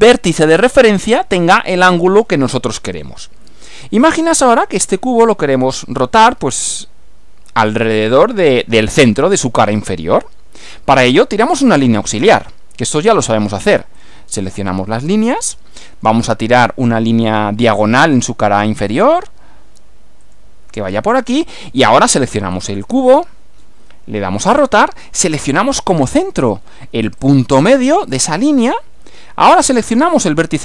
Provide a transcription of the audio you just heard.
vértice de referencia tenga el ángulo que nosotros queremos. Imaginaos ahora que este cubo lo queremos rotar, pues, alrededor del centro de su cara inferior. Para ello tiramos una línea auxiliar, que esto ya lo sabemos hacer. Seleccionamos las líneas, vamos a tirar una línea diagonal en su cara inferior, que vaya por aquí, y ahora seleccionamos el cubo, le damos a rotar, seleccionamos como centro el punto medio de esa línea, ahora seleccionamos el vértice